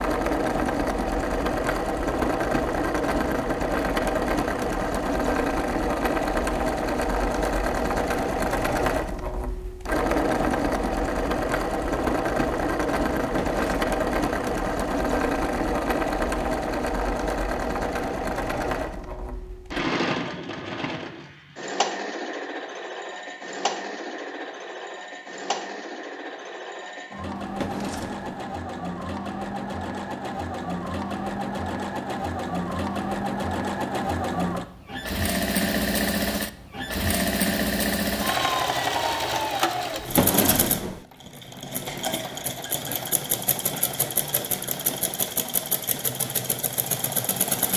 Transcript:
(no speech)